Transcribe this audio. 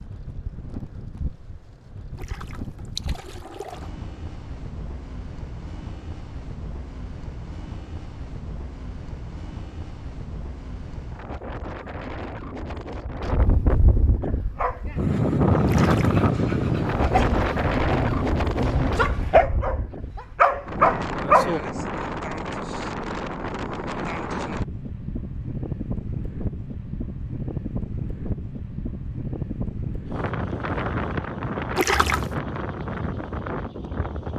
(no speech)